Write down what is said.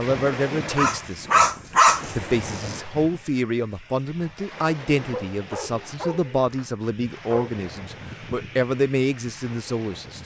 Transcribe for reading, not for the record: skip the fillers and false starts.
Oliver never takes this ground, but bases his whole theory on the fundamental identity of the substance of the bodies of living organisms wherever they may exist in the solar system.